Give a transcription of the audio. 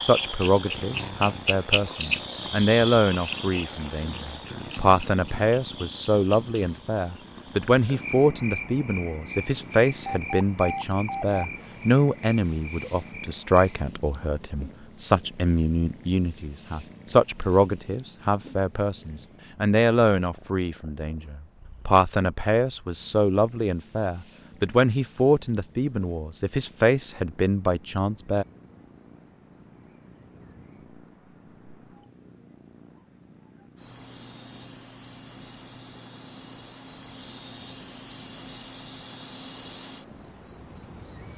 Such prerogatives have their persons, and they alone are free from danger. Parthenopaeus was so lovely and fair, that when he fought in the Theban wars, if his face had been by chance bare, no enemy would offer to strike at or hurt him. Such prerogatives have fair persons, and they alone are free from danger. Parthenopaeus was so lovely and fair, that when he fought in the Theban wars, if his face had been by chance bare,